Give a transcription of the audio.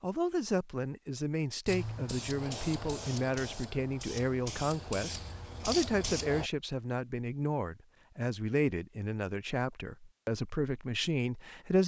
Although the Zeppelin is the main stake of the German people in matters pertaining to aerial conquest, other types of airships have not been ignored, as related in another chapter. As a perfect machine, it has